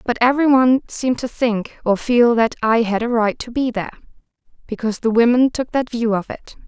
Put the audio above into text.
But everyone seemed to think or feel that I had a right to be there, because the women took that view of it.